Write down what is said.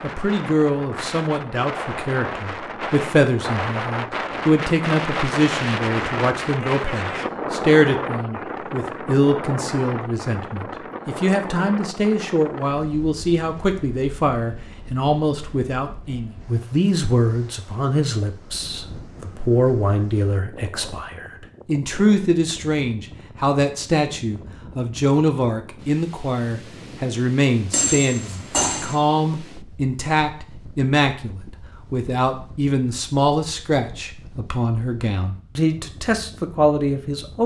a pretty girl of somewhat doubtful character, with feathers in her hair, who had taken up a position there to watch them go past, stared at them with ill-concealed resentment. If you have time to stay a short while, you will see how quickly they fire, and almost without aiming. With these words upon his lips, the poor wine dealer expired. In truth, it is strange how that statue of Joan of Arc in the choir has remained standing, calm, intact, immaculate, without even the smallest scratch upon her gown. To test the quality of his